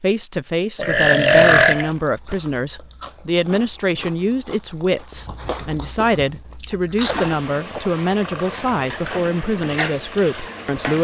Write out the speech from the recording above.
Face to face with that embarrassing number of prisoners, the administration used its wits and decided to reduce the number to a manageable size before imprisoning this group.